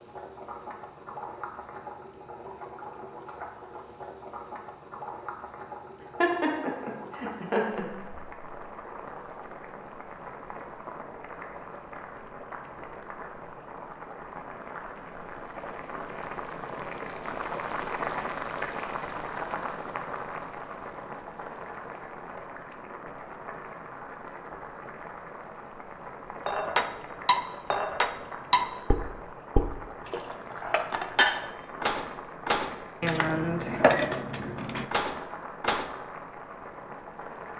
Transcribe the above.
And